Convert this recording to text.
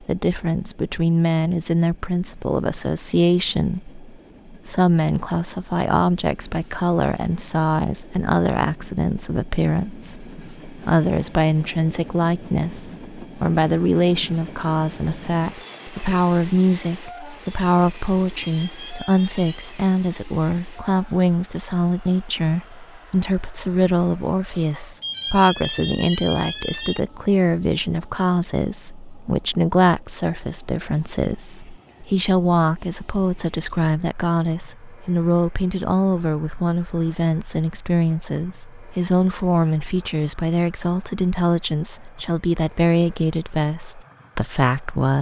The difference between men is in their principle of association. Some men classify objects by color and size and other accidents of appearance, others by intrinsic likeness, or by the relation of cause and effect, the power of music, the power of poetry, to unfix and, as it were, clap wings to solid nature, interprets the riddle of Orpheus. Progress in the intellect is to the clearer vision of causes, which neglects surface differences. He shall walk, as the poets have described that goddess, in a road painted all over with wonderful events and experiences. His own form and features by their exalted intelligence shall be that variegated vest. The fact was,